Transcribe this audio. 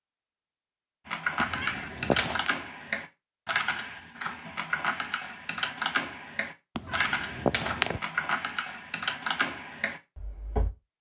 (no speech)